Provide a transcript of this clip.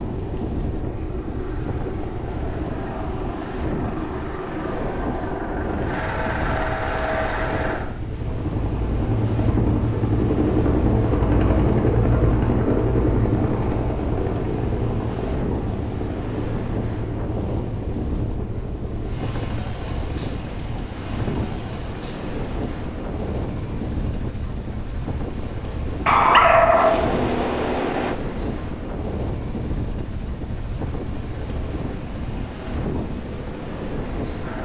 (no speech)